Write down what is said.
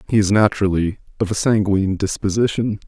He is naturally of a sanguine disposition.